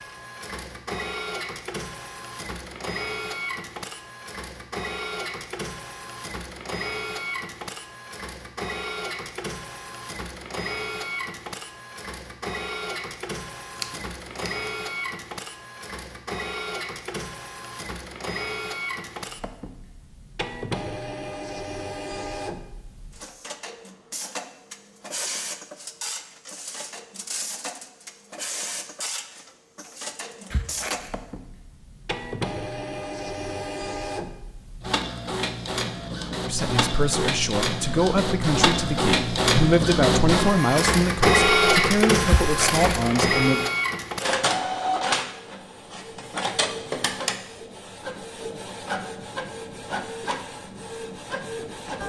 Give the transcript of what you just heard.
Set his purser ashore to go up the country to the Cape, who lived about 24 miles from the coast, to carry a couple of small arms and